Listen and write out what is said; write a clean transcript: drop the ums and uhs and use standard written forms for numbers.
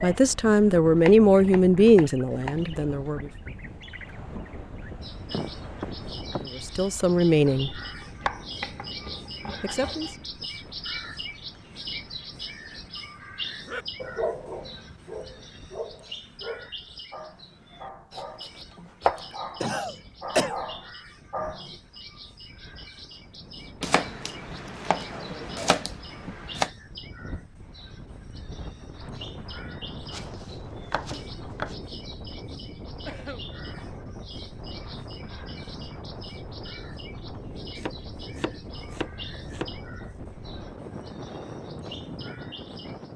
By this time, there were many more human beings in the land than there were before. There were still some remaining. Acceptance?